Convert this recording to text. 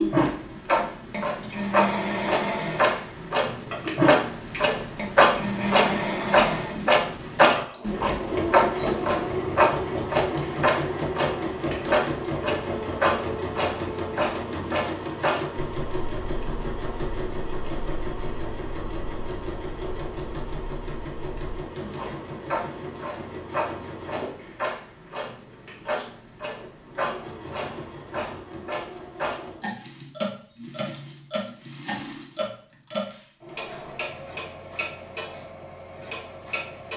(no speech)